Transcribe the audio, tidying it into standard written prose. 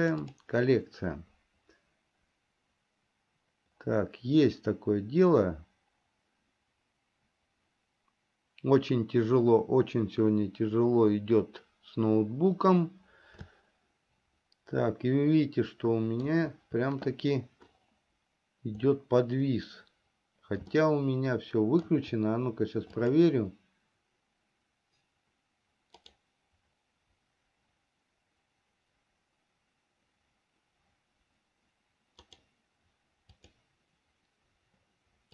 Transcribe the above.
коллекция. Так, есть такое дело. Очень тяжело, очень сегодня тяжело идет с ноутбуком. Так, и вы видите, что у меня прям таки идет подвис. Хотя у меня все выключено. А ну-ка сейчас проверю.